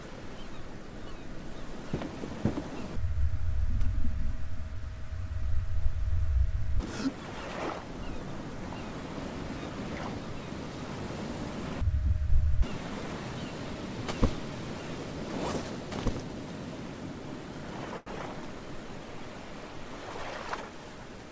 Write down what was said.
(no speech)